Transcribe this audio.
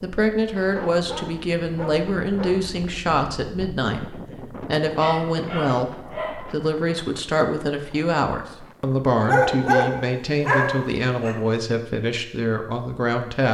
The pregnant herd was to be given labor-inducing shots at midnight, and if all went well, deliveries would start within a few hours. From the barn to be maintained until the animal boys have finished their on-the-ground task.